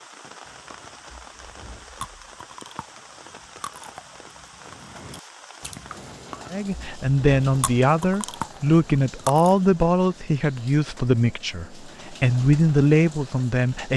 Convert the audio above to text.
And then on the other, looking at all the bottles he had used for the mixture and reading the labels on them